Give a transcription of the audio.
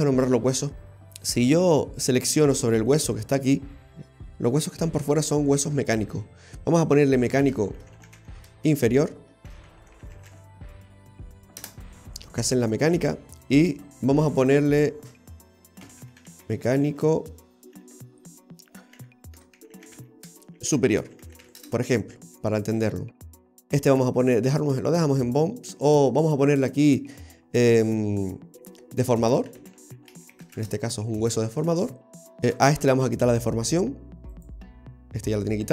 a nombrar los huesos. Si yo selecciono sobre el hueso que está aquí, los huesos que están por fuera son huesos mecánicos. Vamos a ponerle mecánico inferior, los que hacen la mecánica, y vamos a ponerle mecánico superior, por ejemplo, para entenderlo. Este vamos a poner, lo dejamos en bombs, o vamos a ponerle aquí deformador. En este caso es un hueso deformador. A este le vamos a quitar la deformación. Este ya lo tiene quitado.